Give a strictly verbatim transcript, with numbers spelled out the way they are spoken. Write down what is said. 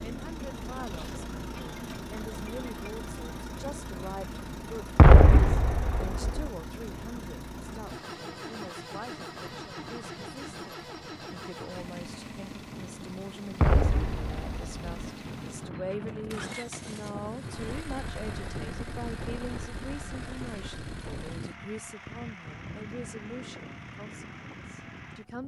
In one hundred furlongs and his nearly broadsword just arrived from good place, and two or three hundred stout almost vital picture of his position. You could almost think Mister Mortimer Gazebee in that disgust. Mister Waverley is just now too much agitated by feelings of recent emotion for me to press upon him a resolution of consequence. To come